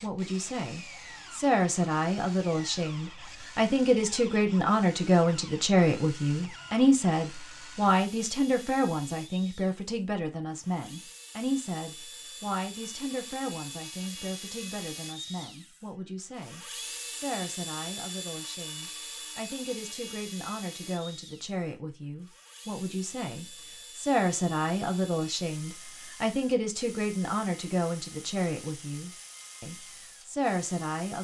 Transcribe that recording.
What would you say? Sir, said I, a little ashamed, I think it is too great an honor to go into the chariot with you. And he said, Why, these tender fair ones, I think, bear fatigue better than us men. And he said, Why, these tender fair ones, I think, bear fatigue better than us men. What would you say? Sir, said I, a little ashamed, I think it is too great an honor to go into the chariot with you. What would you say? Sir, said I, a little ashamed, I think it is too great an honor to go into the chariot with you. Sir, said I,